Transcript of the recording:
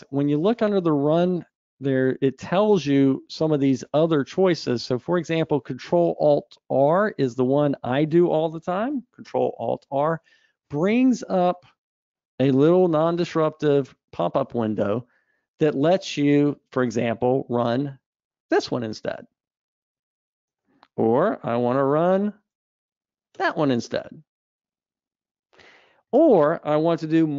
when you look under the run there, it tells you some of these other choices. So for example, Control-Alt-R is the one I do all the time. Control-Alt-R brings up a little non-disruptive pop-up window that lets you, for example, run this one instead. Or I want to run that one instead. Or I want to do